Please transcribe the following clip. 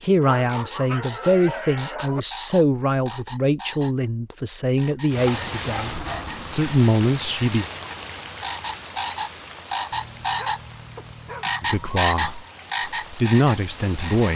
Here I am saying the very thing I was so riled with Rachel Lind for saying at the Aid today. Certain moments she be... The claw did not extend to boy.